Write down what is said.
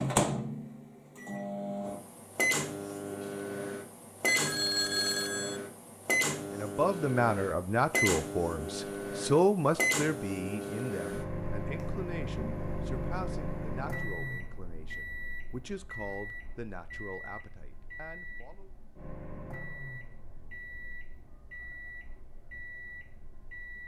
And above the manner of natural forms, so must there be in them an inclination surpassing the natural inclination, which is called the natural appetite, and follow.